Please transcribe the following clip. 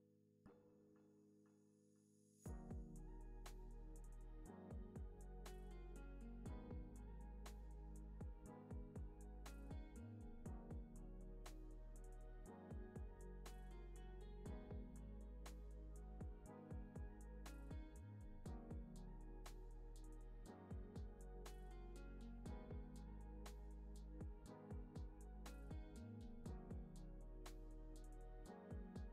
(no speech)